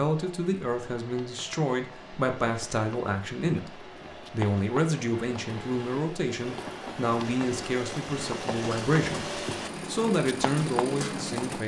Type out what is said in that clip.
relative to the Earth has been destroyed by past tidal action in it, the only residue of ancient lunar rotation now being a scarcely perceptible vibration, so that it turns always the same phase